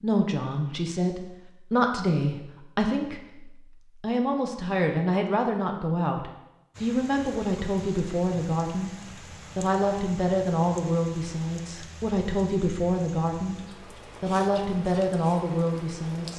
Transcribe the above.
"No, John," she said, "not today. I am almost tired, and I had rather not go out. Do you remember what I told you before in the garden? That I loved him better than all the world besides? What I told you before in the garden? That I loved him better than all the world besides?"